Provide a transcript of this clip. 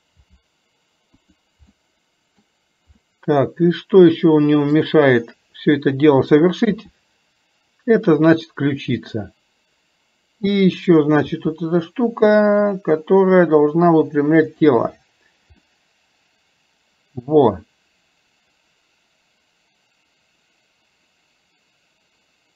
Так, и что еще у него мешает все это дело совершить? Это значит ключица. И еще, значит, вот эта штука, которая должна выпрямлять тело. Во.